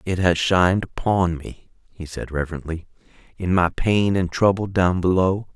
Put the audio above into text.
"It has shined upon me," he said reverently, "in my pain and trouble down below.